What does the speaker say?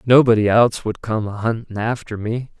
Nobody else would come a-hunting after me.